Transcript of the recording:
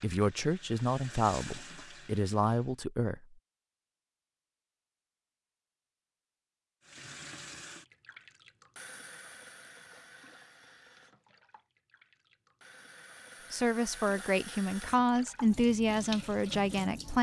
If your church is not infallible, it is liable to err. Service for a great human cause, enthusiasm for a gigantic plan.